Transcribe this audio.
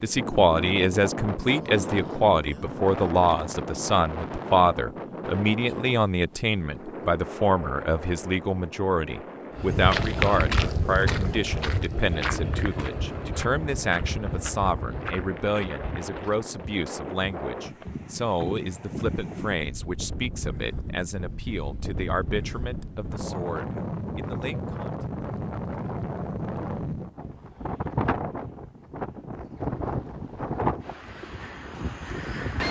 This equality is as complete as the equality before the laws of the Son with the Father, immediately on the attainment by the former of his legal majority, without regard to the prior condition of dependence and tutelage. To term this action of a sovereign a rebellion is a gross abuse of language. So is the flippant phrase which speaks of it as an appeal to the arbitrament of the sword. In the late